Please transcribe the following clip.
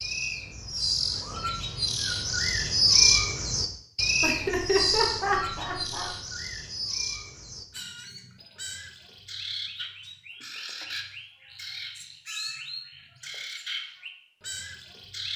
(no speech)